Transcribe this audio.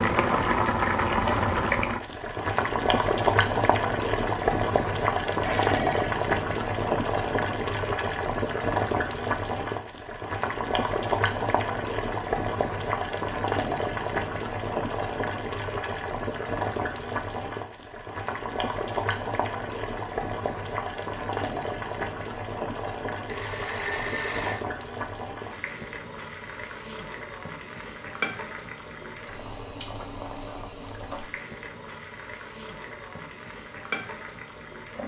(no speech)